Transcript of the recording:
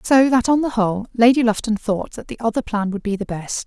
So that on the whole, Lady Lufton thought that the other plan would be the best,